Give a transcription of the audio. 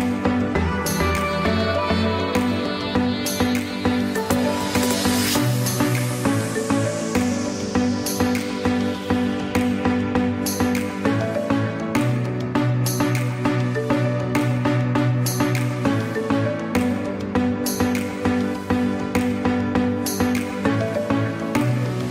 (no speech)